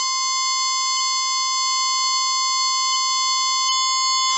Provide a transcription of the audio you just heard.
(no speech)